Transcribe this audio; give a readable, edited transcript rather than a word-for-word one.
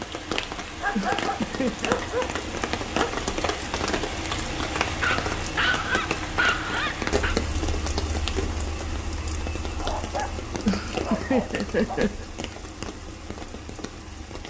(no speech)